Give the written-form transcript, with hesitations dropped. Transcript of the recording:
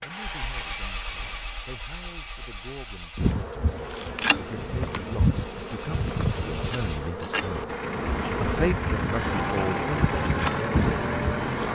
When they beheld Ganymede, they howled for the Gorgon with his stately blocks to come and turn them into stone. A fate that must befall all